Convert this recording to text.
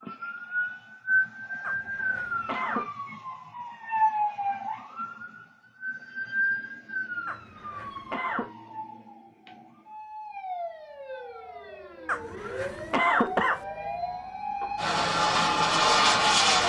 (no speech)